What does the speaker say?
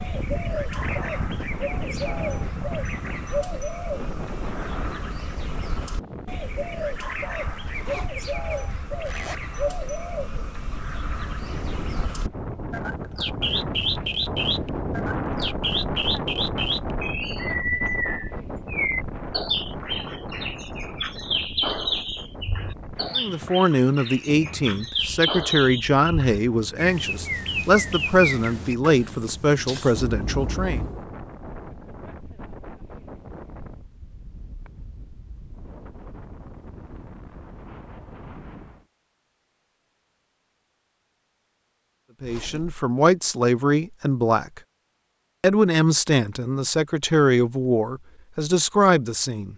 During the forenoon of the 18th, Secretary John Hay was anxious lest the president be late for the special presidential train. Emancipation from white slavery and black. Edwin M. Stanton, the Secretary of War, has described the scene.